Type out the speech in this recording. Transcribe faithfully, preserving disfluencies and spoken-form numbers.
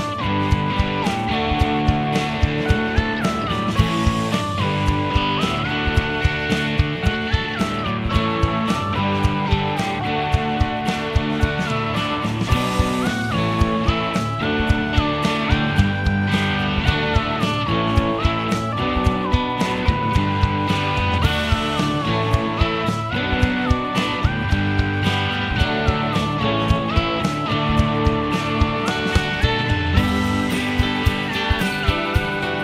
(no speech)